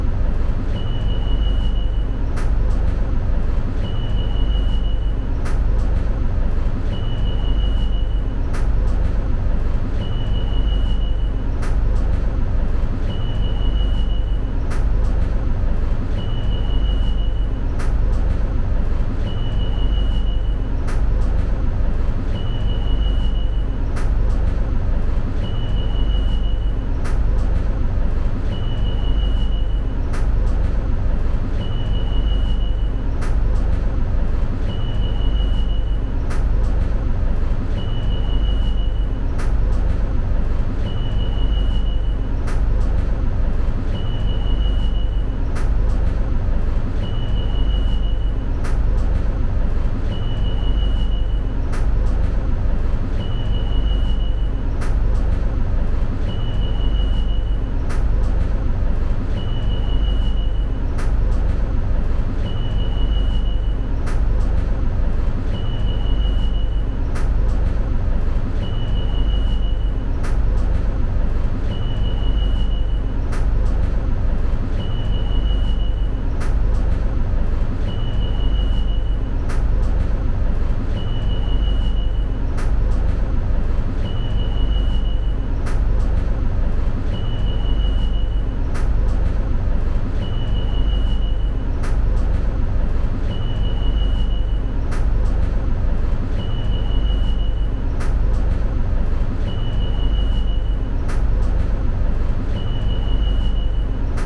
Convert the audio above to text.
(no speech)